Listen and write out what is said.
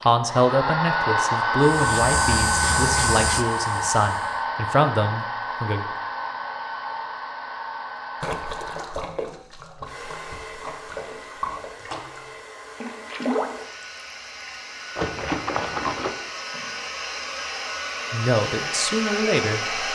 Hans held up a necklace of blue and white beads that glistened like jewels in the sun. In front of them, No, but sooner or later,